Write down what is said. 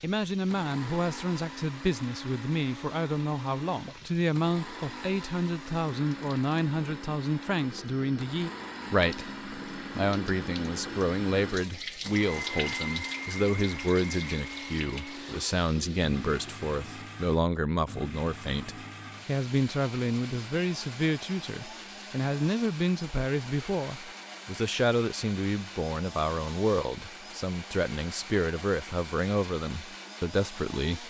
Imagine a man who has transacted business with me for I don't know how long, to the amount of 800,000 or 900,000 francs during the year. Right. My own breathing was growing labored. We'll hold them, as though his words had been a cue. The sounds again burst forth, no longer muffled nor faint. He has been traveling with a very severe tutor, and has never been to Paris before. With a shadow that seemed to be born of our own world, some threatening spirit of earth hovering over them. So desperately,